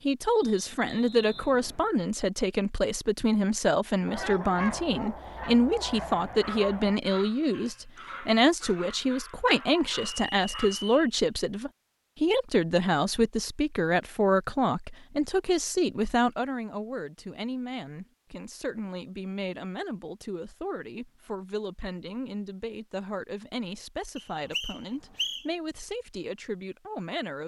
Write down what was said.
He told his friend that a correspondence had taken place between himself and Mr. Bonteen, in which he thought that he had been ill-used, and as to which he was quite anxious to ask his lordship's advice. He entered the house with the speaker at 4 o'clock, and took his seat without uttering a word to any man. Can certainly be made amenable to authority, for vilipending in debate the heart of any specified opponent, may with safety attribute all manner of